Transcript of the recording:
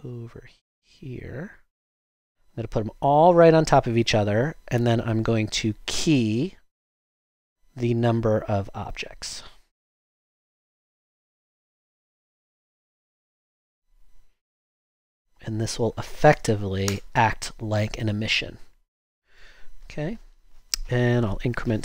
over here. I'm going to put them all right on top of each other, and then I'm going to key the number of objects. And this will effectively act like an emission. Okay, and I'll increment